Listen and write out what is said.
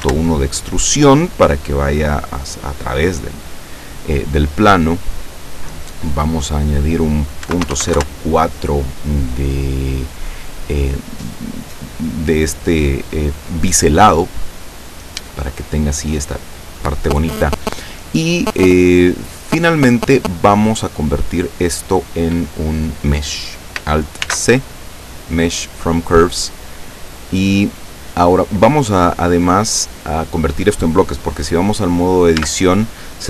punto 1 de extrusión para que vaya a través del plano. Vamos a añadir un punto 0.4 de este biselado para que tenga así esta parte bonita. Y finalmente vamos a convertir esto en un mesh. Alt C, mesh from curves. Y ahora vamos además a convertir esto en bloques, porque si vamos al modo edición